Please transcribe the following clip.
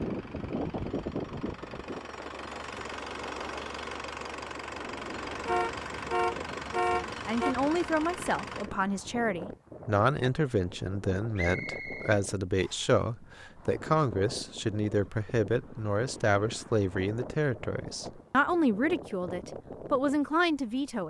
And can only throw myself upon his charity. Non-intervention then meant, as the debates show, that Congress should neither prohibit nor establish slavery in the territories. Not only ridiculed it, but was inclined to veto it.